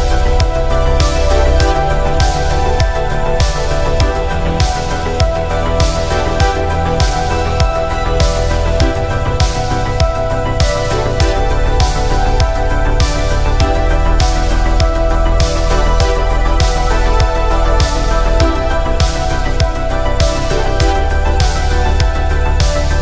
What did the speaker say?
(no speech)